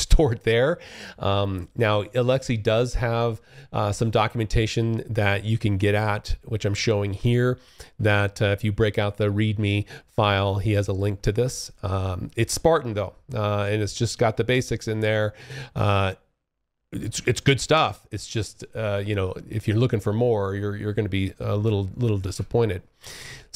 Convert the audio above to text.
stored there. Now, Alexi does have some documentation that you can get at, which I'm showing here, that if you break out the README file, he has a link to this. It's Spartan though, and it's just got the basics in there. It's good stuff. It's just, you know, if you're looking for more, you're going to be a little disappointed.